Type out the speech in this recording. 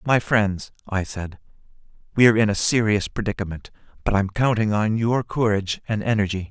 "My friends," I said, "we are in a serious predicament, but I'm counting on your courage and energy.